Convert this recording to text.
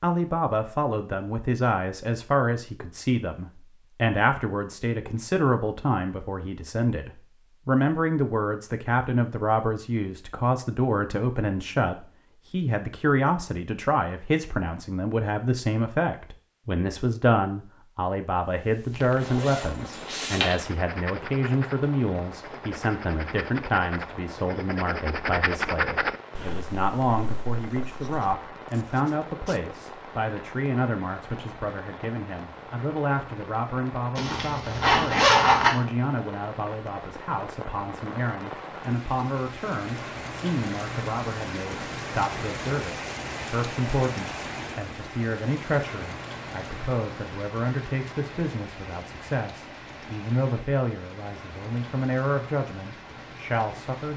Ali Baba followed them with his eyes as far as he could see them, and afterward stayed a considerable time before he descended. Remembering the words the captain of the robbers used to cause the door to open and shut, he had the curiosity to try if his pronouncing them would have the same effect. When this was done, Ali Baba hid the jars and weapons, and as he had no occasion for the mules, he sent them at different times to be sold in the market by his slave. It was not long before he reached the rock, and found out the place by the tree and other marks which his brother had given him. A little after the robber and Baba Mustapha had parted, Morgiana went out of Ali Baba's house upon some errand, and upon her return, seeing the mark the robber had made, stopped to observe it. First importance, and for fear of any treachery, I propose that whoever undertakes this business without success, even though the failure arises only from an error of judgment, shall suffer